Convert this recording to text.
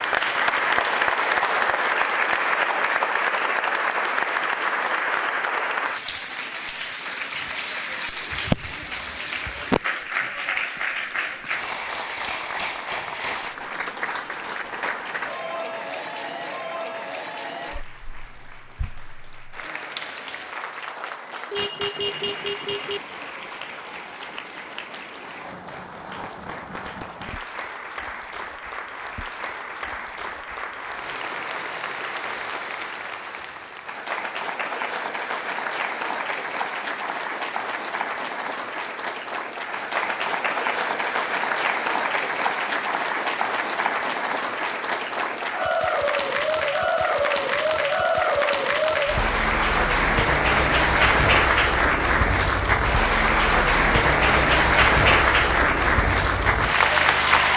(no speech)